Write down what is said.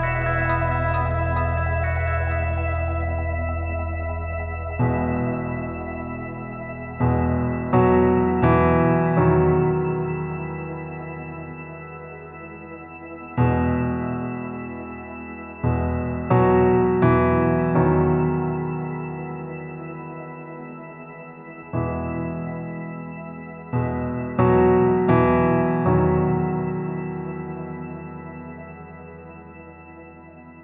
(no speech)